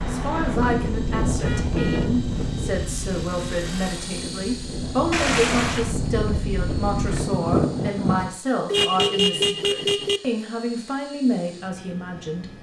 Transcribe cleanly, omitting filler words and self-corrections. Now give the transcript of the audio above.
As far as I can ascertain, said Sir Wilfrid meditatively, only the Duchess Delafield Montresor and myself are in the secret. Having finally made, as he imagined,